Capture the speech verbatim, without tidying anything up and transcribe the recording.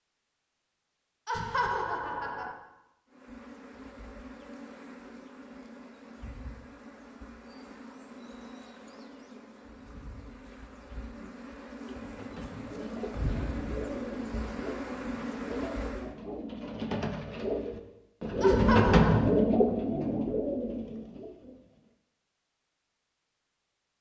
(no speech)